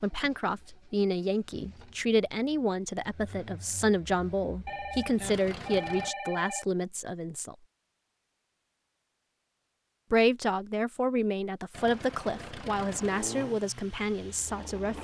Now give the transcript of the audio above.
When Pencroft, being a Yankee, treated anyone to the epithet of son of John Bull, he considered he had reached the last limits of insult. Brave Dog therefore remained at the foot of the cliff, while his master with his companions sought to refuge